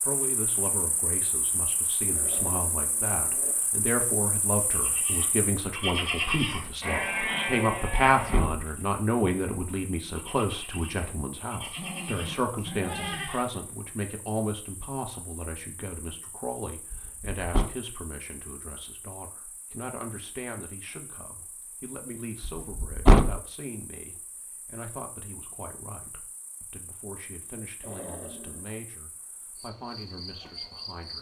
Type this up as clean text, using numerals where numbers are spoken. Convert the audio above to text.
Surely this lover of Grace's must have seen her smile like that, and therefore had loved her, and was giving such wonderful proof of his love. Came up the path yonder, not knowing that it would lead me so close to a gentleman's house. There are circumstances at present which make it almost impossible that I should go to Mr. Crawley and ask his permission to address his daughter. I cannot understand that he should come. He let me leave Silverbridge without seeing me, and I thought that he was quite right. Before she had finished telling all this to the Major, by finding her mistress behind her